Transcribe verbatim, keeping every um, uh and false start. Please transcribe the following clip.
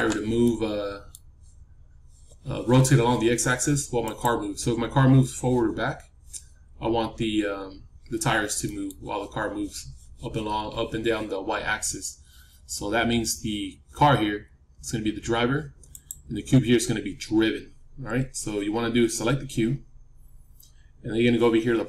to move, uh, uh, rotate along the x-axis while my car moves. So if my car moves forward or back, I want the um, the tires to move while the car moves up and along, up and down the y-axis. So that means the car here is going to be the driver, and the cube here is going to be driven. All right. So you want to do select the cube, and then you're going to go over here to the